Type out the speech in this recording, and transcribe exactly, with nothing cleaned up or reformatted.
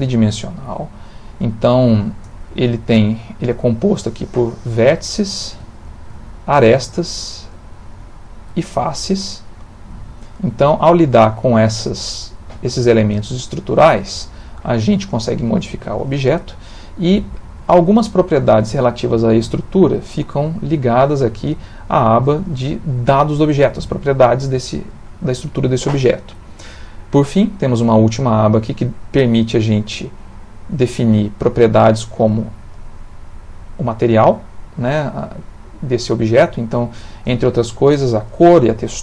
tridimensional. Então, ele, tem, ele é composto aqui por vértices, arestas e faces. Então, ao lidar com essas, esses elementos estruturais, a gente consegue modificar o objeto e algumas propriedades relativas à estrutura ficam ligadas aqui à aba de dados do objeto, as propriedades desse, da estrutura desse objeto. Por fim, temos uma última aba aqui que permite a gente definir propriedades como o material, né, desse objeto. Então, entre outras coisas, a cor e a textura